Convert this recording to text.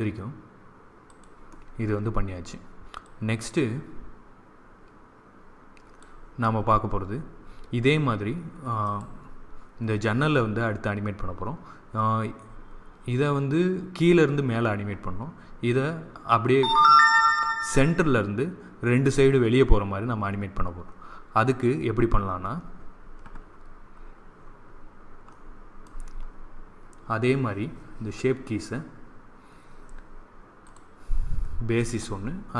வரைக்கும் இது வந்து பண்ணியாச்சு. நெக்ஸ்ட்டு நாம் பார்க்க போகிறது இதே மாதிரி இந்த ஜன்னலில் வந்து அடுத்து அனிமேட் பண்ண போகிறோம். இதை வந்து கீழேருந்து மேலே அனிமேட் பண்ணோம். இதை அப்படியே சென்டர்லேருந்து 2 சைடு வெளியே போகிற மாதிரி நம்ம அனிமேட் பண்ண போகிறோம். அதுக்கு எப்படி பண்ணலான்னா அதே மாதிரி இந்த ஷேப் கீஸை பேசிஸ் ஒன்று